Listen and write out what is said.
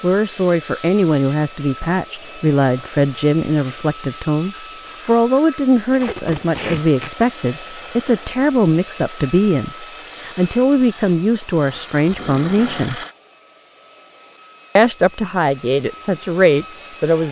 We're sorry for anyone who has to be patched, relied Fred Jim in a reflective tone. For although it didn't hurt us as much as we expected, it's a terrible mix-up to be in, until we become used to our strange combination. Dashed up to Highgate at such a rate that I was